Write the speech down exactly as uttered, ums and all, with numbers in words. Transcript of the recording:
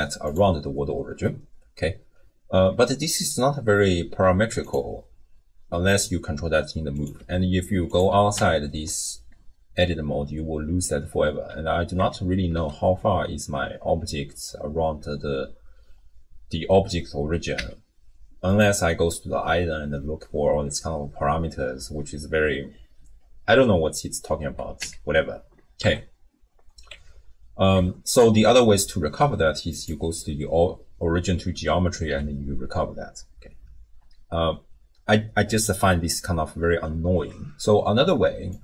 around the word origin. Okay, uh, but this is not very parametrical unless you control that in the move. And if you go outside this edit mode, you will lose that forever. And I do not really know how far is my objects around the the object origin, unless I go to the item and look for all these kind of parameters, which is very, I don't know what it's talking about, whatever. Okay. Um, so the other ways to recover that is you go to the origin to geometry and you recover that. Okay. Uh, I, I just find this kind of very annoying. So another way